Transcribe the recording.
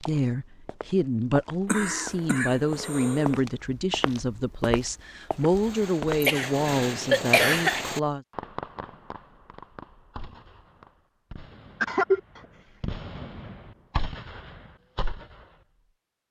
There, hidden but always seen by those who remembered the traditions of the place, mouldered away the walls of that old closet.